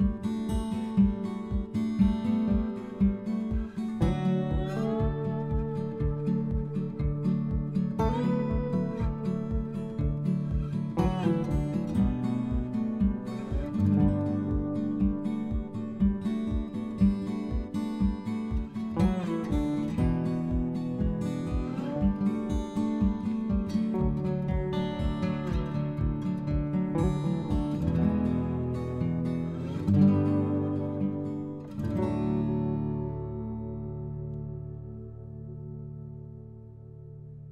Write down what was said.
(no speech)